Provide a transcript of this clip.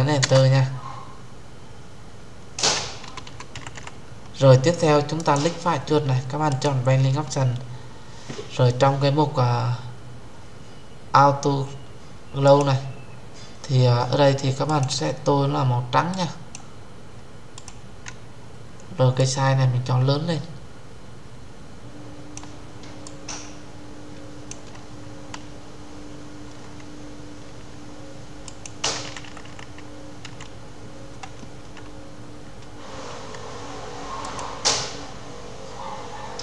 Enter nha. Rồi tiếp theo chúng ta click phải chuột này, các bạn chọn Binding Option. Rồi trong cái mục Auto Glow này thì ở đây thì các bạn sẽ tô là màu trắng nha. Rồi cái size này mình chọn lớn lên.